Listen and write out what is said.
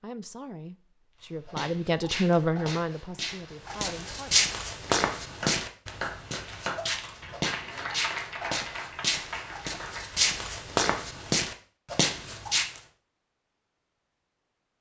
"I am sorry," she replied, and began to turn over in her mind the possibility of hiding part of